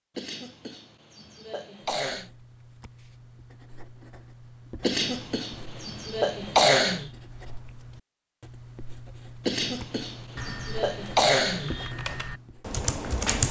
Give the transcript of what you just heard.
(no speech)